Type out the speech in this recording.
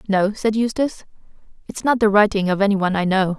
"No," said Eustace. "It's not the writing of anyone I know."